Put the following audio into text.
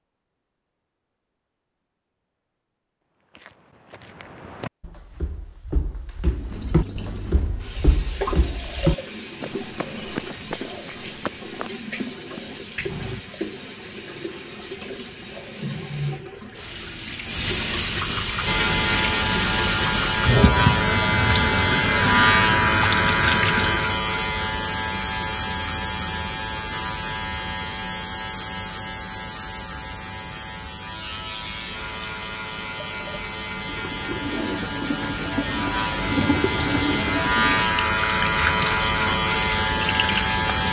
(no speech)